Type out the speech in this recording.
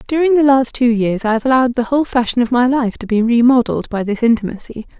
During the last 2 years I have allowed the whole fashion of my life to be remodelled by this intimacy.